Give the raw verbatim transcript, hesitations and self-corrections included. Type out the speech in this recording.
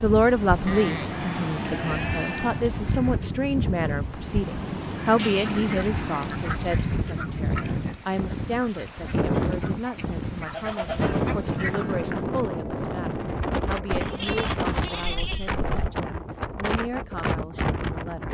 The Lord of La Palisse, continues the chronicler, thought this a somewhat strange manner of proceeding. Howbeit he hid his thoughts, and said to the secretary, "I am astounded that the emperor did not send for my harmonists for to deliberate fully of this matter. Howbeit you will tell me that I will send and fetch them, and when they are come I will show them the letter."